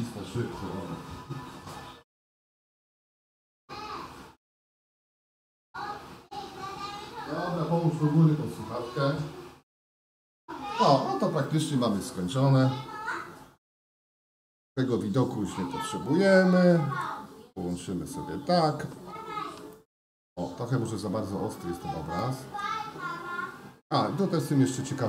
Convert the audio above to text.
чисто швидко. Dobra, połóż do góry tą słuchawkę. No to praktycznie mamy skończone. Tego widoku już nie potrzebujemy. Połączymy sobie tak. O, trochę może za bardzo ostry jest ten obraz. A, to też jestem jeszcze ciekawy.